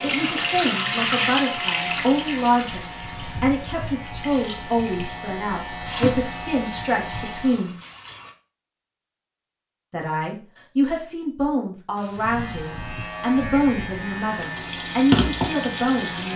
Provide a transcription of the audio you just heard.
It was a thing like a butterfly, only larger, and it kept its toes always spread out, with the skin stretched between. Said I, you have seen bones all around you, and the bones of your mother, and you can feel the bones in your